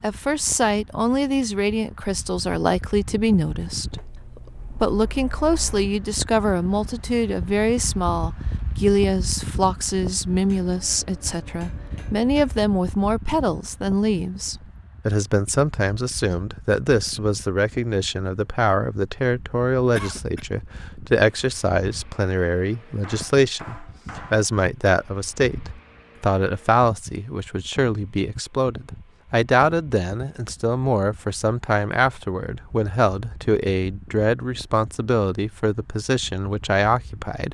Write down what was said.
At first sight, only these radiant crystals are likely to be noticed. But looking closely, you discover a multitude of very small gilias, phloxes, mimulus, etc., many of them with more petals than leaves. It has been sometimes assumed that this was the recognition of the power of the territorial legislature to exercise plenary legislation, as might that of a state. Thought it a fallacy which would surely be exploded. I doubted then, and still more for some time afterward, when held to a dread responsibility for the position which I occupied,